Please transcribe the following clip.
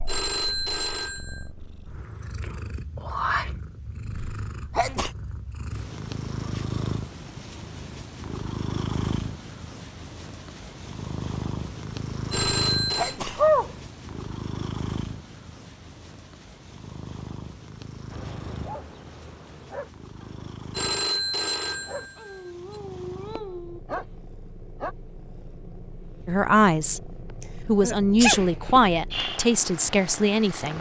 Her eyes, who was unusually quiet, tasted scarcely anything.